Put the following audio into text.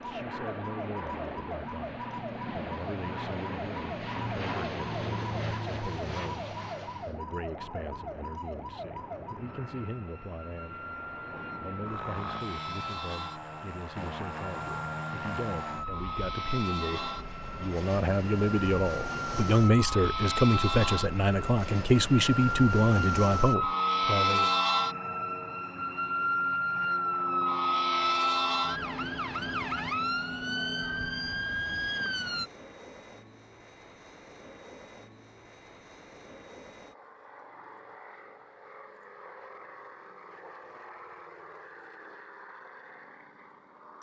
She said no more about the black dog, but when everyone was sending her away, she turned and looked toward the lights up in the hills and the gray expanse of intervening sea. "We can see him," replied Anne. "I'll notice by his face which of us it is he is so fond of. If you don't, and we've got to pinion you, you will not have your liberty at all. The young maester is coming to fetch us at 9 o'clock in case we should be too blind to drive home."